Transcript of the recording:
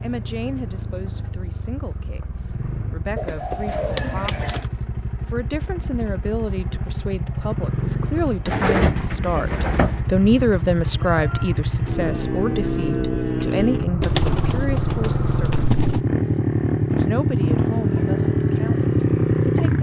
Emma Jane had disposed of 3 single cakes, Rebecca of 3 small boxes, for a difference in their ability to persuade the public was clearly defined at the start, though neither of them ascribed either success or defeat to anything but the imperious force of circumstances. "There's nobody at home unless at the counter. You take